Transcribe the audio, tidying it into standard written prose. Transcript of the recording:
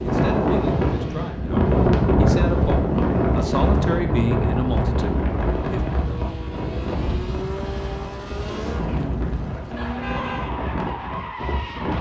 said Willie with his dry mouth. "He's at a ball, a solitary being in a multitude, if